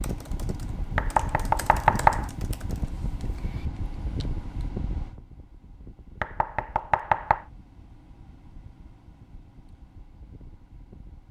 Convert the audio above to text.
(no speech)